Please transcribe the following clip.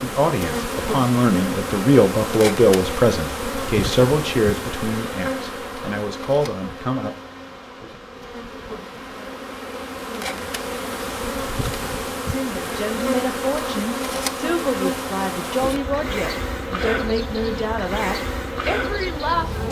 The audience, upon learning that the real Buffalo Bill was present, gave several cheers between the acts, and I was called on to come up. Gentleman made a fortune. Silver would fly the Jolly Roger. Don't make no doubt of that. Every laugh